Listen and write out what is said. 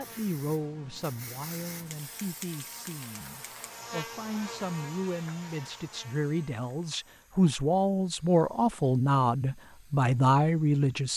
Let me roll some wild and heathy sea, or find some ruin midst its dreary dells, whose walls more awful nod by thy religious